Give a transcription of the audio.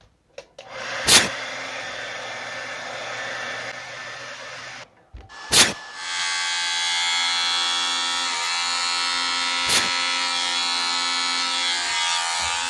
(no speech)